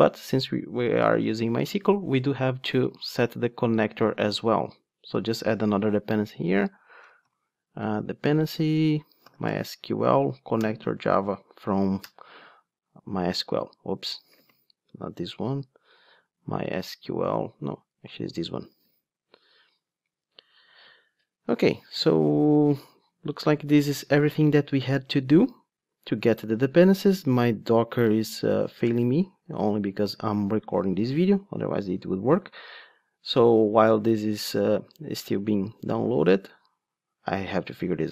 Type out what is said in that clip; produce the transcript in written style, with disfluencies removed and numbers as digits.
but since we are using MySQL, we do have to set the connector as well. So just add another dependency here, dependency MySQL connector Java from MySQL. Oops, not this one. MySQL, no, actually it's this one. Okay, so looks like this is everything that we had to do to get the dependencies. My Docker is failing me only because I'm recording this video, otherwise it would work. So while this is still being downloaded, I have to figure this